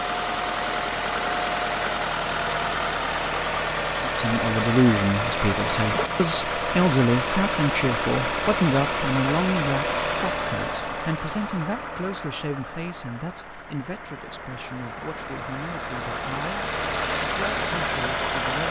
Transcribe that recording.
Over delusion, as people say. He was elderly, fat and cheerful, buttoned up in a long black frock coat, and presenting that closely shaven face and that inveterate expression of watchful humility that lives, as well associated with the